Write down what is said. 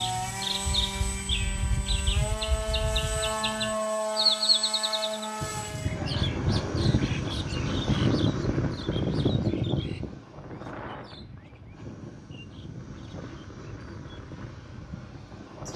(no speech)